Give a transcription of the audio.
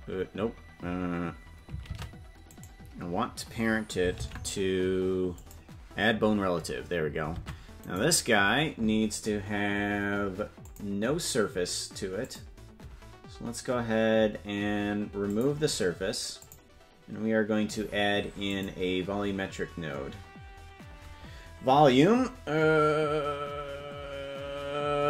Nope. I want to parent it to add bone relative. There we go. Now this guy needs to have no surface to it. So let's go ahead and remove the surface. And we are going to add in a volumetric node. Volume.